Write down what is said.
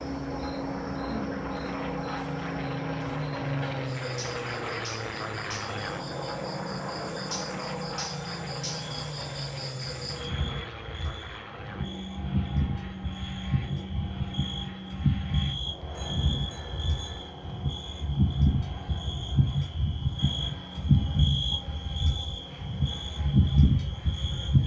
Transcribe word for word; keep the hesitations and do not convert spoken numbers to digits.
(no speech)